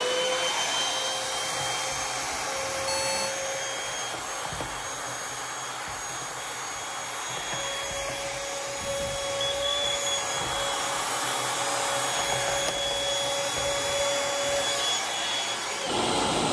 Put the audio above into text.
(no speech)